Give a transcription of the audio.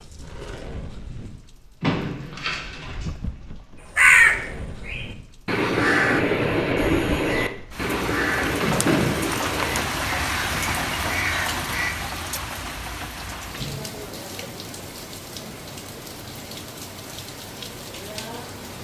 (no speech)